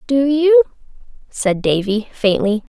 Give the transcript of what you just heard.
"Do you?" said Davy, faintly.